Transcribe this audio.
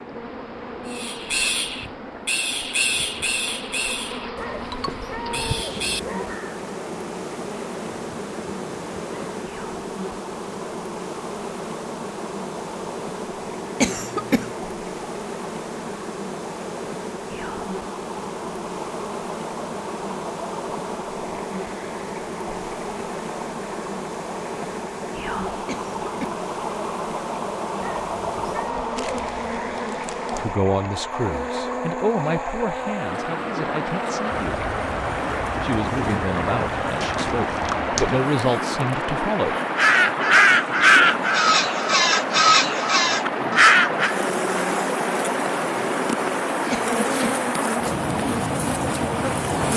Go on this cruise. And oh, my poor hands, how is it I can't see you? She was moving them about as she spoke, but no results seemed to follow.